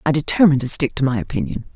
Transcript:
I determined to stick to my opinion.